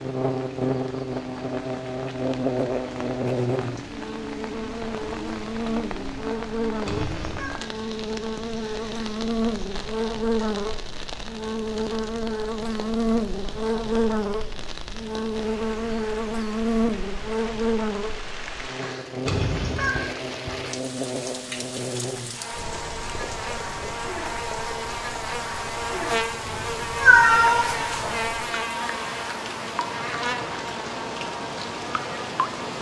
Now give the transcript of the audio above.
(no speech)